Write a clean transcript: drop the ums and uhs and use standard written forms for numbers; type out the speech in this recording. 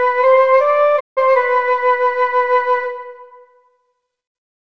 (no speech)